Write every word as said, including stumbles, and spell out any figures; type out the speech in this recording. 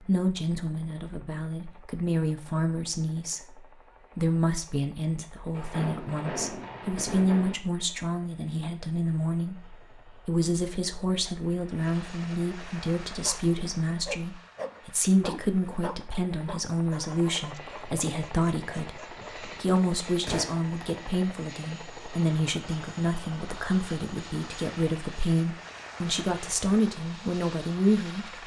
No gentleman out of a ballad could marry a farmer's niece. There must be an end to the whole thing at once. He was feeling much more strongly than he had done in the morning. It was as if his horse had wheeled round from a leap and dared to dispute his mastery. It seemed he couldn't quite depend on his own resolution, as he had thought he could. He almost wished his arm would get painful again, and then he should think of nothing but the comfort it would be to get rid of the pain. When she got to Stonyton, where nobody knew her,